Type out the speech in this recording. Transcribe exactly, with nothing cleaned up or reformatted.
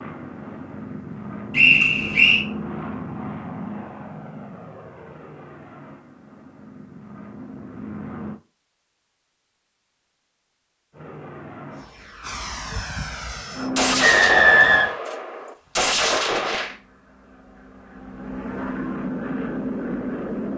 (no speech)